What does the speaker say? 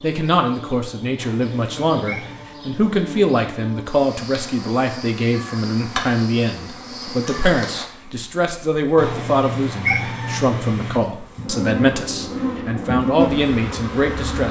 They cannot in the course of nature live much longer, and who can feel like them the call to rescue the life they gave from an untimely end? But the parents, distressed though they were at the thought of losing them, shrunk from the call of Admetus, and found all the inmates in great distress